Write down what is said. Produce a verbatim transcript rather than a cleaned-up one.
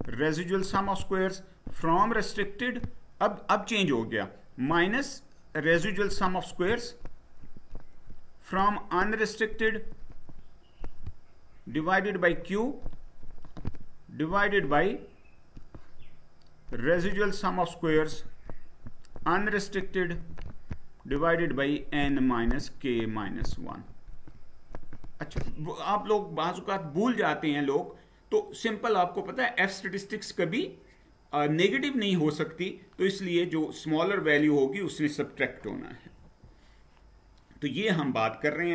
Residual some of squares from restricted, अब अब change हो गया, minus residual some of squares from unrestricted divided by Q divided by residual some of squares unrestricted divided by N minus के minus one. अच्छा, आप लोग बाज़-औक़ात भूल जाते हैं लोग, तो सिंपल आपको पता है एफ स्टैटिस्टिक्स कभी नेगेटिव नहीं हो सकती, तो इसलिए जो स्मॉलर वैल्यू होगी उसने सब्ट्रैक्ट होना है। तो ये हम बात कर रहे हैं